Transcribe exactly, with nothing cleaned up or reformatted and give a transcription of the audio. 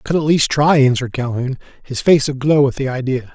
could at least try, answered Calhoun, his face aglow with the idea.